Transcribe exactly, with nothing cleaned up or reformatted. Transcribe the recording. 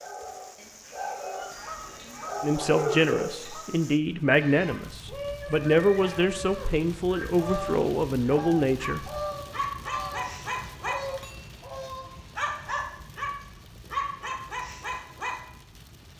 Himself generous, indeed magnanimous, but never was there so painful an overthrow of a noble nature.